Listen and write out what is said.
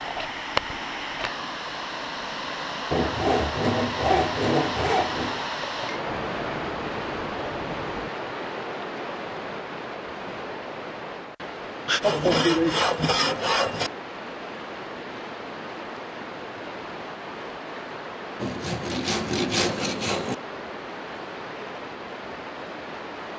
(no speech)